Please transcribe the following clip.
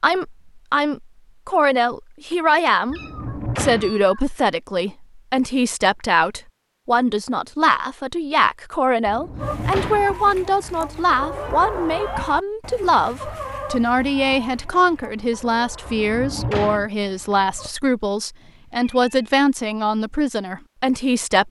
I'm Coronel, here I am, said Udo pathetically, and he stepped out. One does not laugh at a yak, Coronel, and where one does not laugh, one may come to love. Thénardier had conquered his last fears, or his last scruples, and was advancing on the prisoner, and he stepped